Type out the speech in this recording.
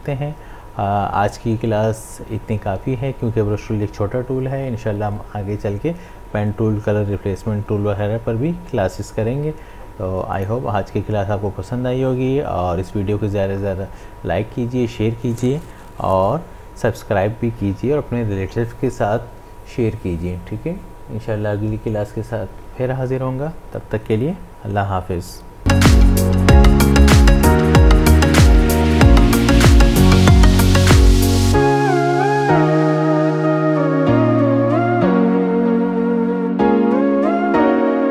हैं। आज की क्लास इतनी काफ़ी है क्योंकि ब्रश टूल एक छोटा टूल है। इंशाल्लाह हम आगे चल के pen tool, colour replacement tool वगैरह पर भी क्लासेस करेंगे। तो आई होप आज की क्लास आपको पसंद आई होगी और इस वीडियो को ज़्यादा से ज़्यादा लाइक कीजिए, शेयर कीजिए और सब्सक्राइब भी कीजिए और अपने रिलेटिव्स के साथ शेयर कीजिए। ठीक है, इंशाल्लाह अगली क्लास के साथ फिर हाजिर होऊंगा। तब तक के लिए अल्लाह हाफिज़।